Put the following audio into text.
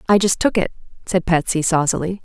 I just took it, said Patsy saucily.